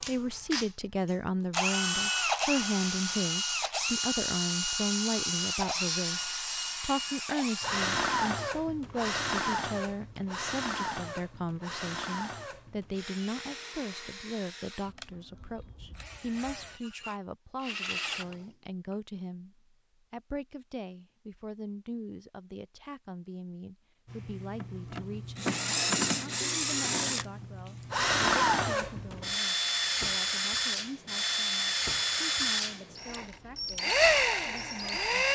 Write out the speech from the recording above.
They were seated together on the veranda, her hand in his, the other arm thrown lightly about her waist, talking earnestly, and so engrossed with each other and the subject of their conversation that they did not at first observe the doctor's approach. He must contrive a plausible story and go to him. At break of day, before the news of the attack on Viamede would be likely to reach him. Not even after we got well. I wouldn't say I could go away, so I could not go to his house for a month. He's mild, but still defective. This emotion